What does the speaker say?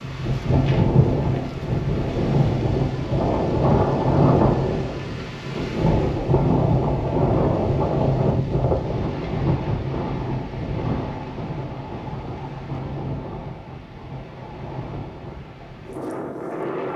(no speech)